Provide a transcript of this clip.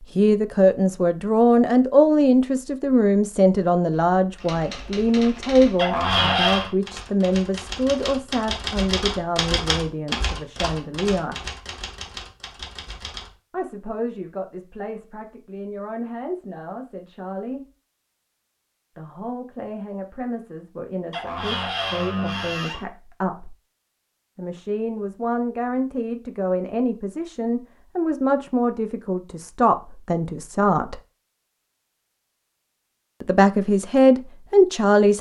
Here the curtains were drawn, and all the interest of the room centred on the large white gleaming table about which the members stood or sat under the downward radiance of a chandelier. "I suppose you've got this place practically in your own hands now," said Charlie. The whole Clayhanger premises were in a secret state of being packed up. The machine was one guaranteed to go in any position, and was much more difficult to stop than to start. At the back of his head and Charlie's